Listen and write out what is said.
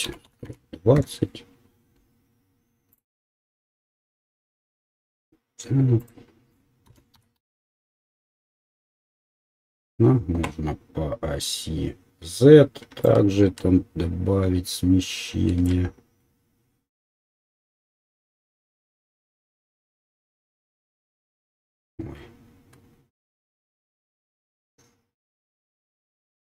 20. Можно по оси Z также там добавить смещение.